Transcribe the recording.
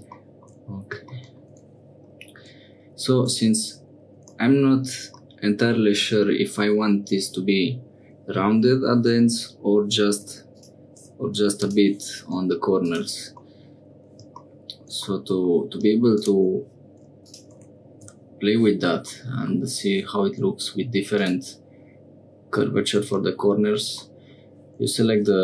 Okay. So since I'm not entirely sure if I want this to be rounded at the ends or just a bit on the corners. So to be able to play with that and see how it looks with different curvature for the corners, you select the